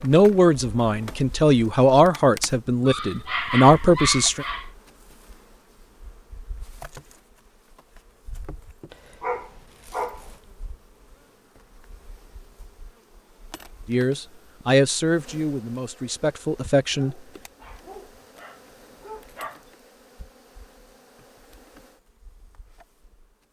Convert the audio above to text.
No words of mine can tell you how our hearts have been lifted and our purposes strengthened. Years, I have served you with the most respectful affection.